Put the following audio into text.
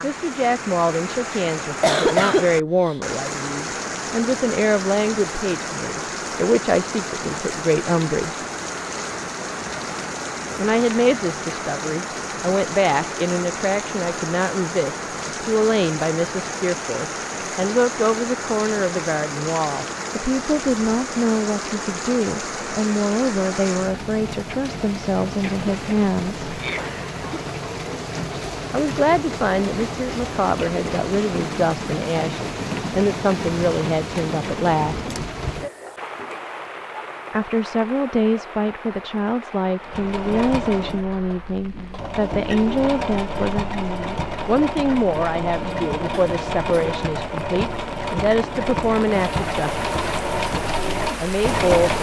Mr. Jack Maldon shook hands with me, but not very warmly, I believe, and with an air of languid patronage, at which I secretly took great umbrage. When I had made this discovery, I went back, in an attraction I could not resist, to a lane by Mrs. Steerforth, and looked over the corner of the garden wall. The people did not know what he could do, and moreover they were afraid to trust themselves into his hands. I was glad to find that Mr. Micawber had got rid of his dust and ashes, and that something really had turned up at last. After several days' fight for the child's life came the realization one evening that the angel of death was at hand. One thing more I have to do before this separation is complete, and that is to perform an act of justice. I made bold